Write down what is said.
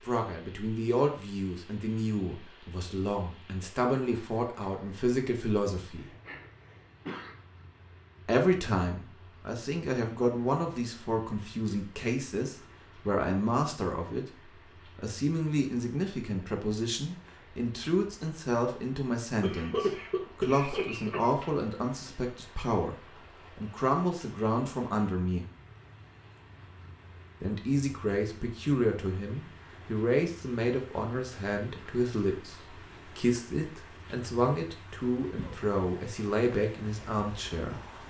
struggle between the old views and the new was long and stubbornly fought out in physical philosophy. Every time, I think I have got one of these 4 confusing cases where I am master of it, a seemingly insignificant preposition intrudes itself into my sentence, clothed with an awful and unsuspected power, and crumbles the ground from under me. And easy grace peculiar to him, he raised the maid of honor's hand to his lips, kissed it, and swung it to and fro as he lay back in his armchair,